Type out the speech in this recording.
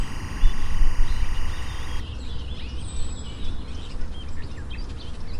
(no speech)